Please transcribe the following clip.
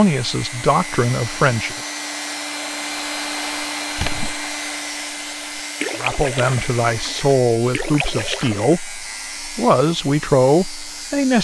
Apollonius's doctrine of friendship. Grapple them to thy soul with hoops of steel was, we trow, a